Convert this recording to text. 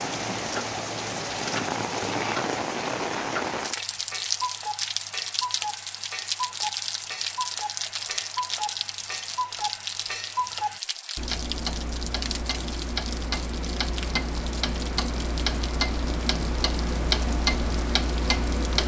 (no speech)